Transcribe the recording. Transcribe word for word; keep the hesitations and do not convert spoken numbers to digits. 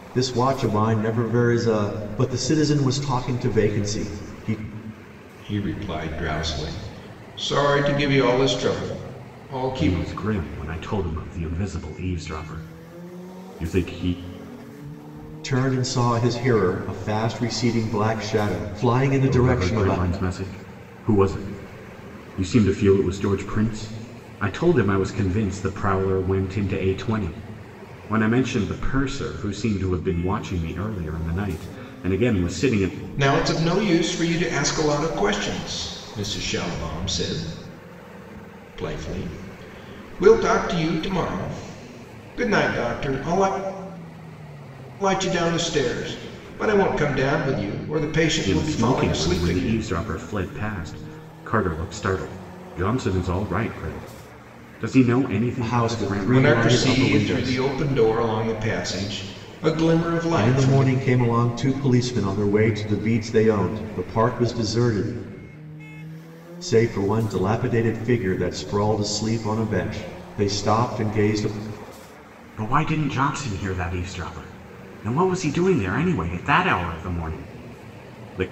This watch of mine never varies, uh, but the citizen was talking to vacancy. He... He replied drowsily. Sorry to give you all this trouble. I'll keep... He was grim when I told him of the invisible eavesdropper. You think he... Turned and saw his hearer, a fast receding black shadow, flying in the direction of Greyline's message. Who was it? You seem to feel it was George Prince? I told him I was convinced the Prowler went into A twenty. When I mentioned the purser, who seemed to have been watching me earlier in the night, and again was sitting in... Now it's of no use for you to ask a lot of questions, Missus Shalabaum said, playfully. We'll talk to you tomorrow. Good night, Doctor. I'll light, light you down the stairs, but I won't come down with you, or the patient will be falling asleep when the eavesdropper fled past. Carter looked startled. Johnson is all right, Fred. Does he know anything about the green? When I perceived through the open door along the passage a glimmer of light. And in the morning came along two policemen on their way to the beads they owned. The park was deserted, save for one dilapidated figure that sprawled asleep on a bench. They stopped and gazed. But why didn't Johnson hear that eavesdropper? And what was he doing there anyway at that hour of the morning?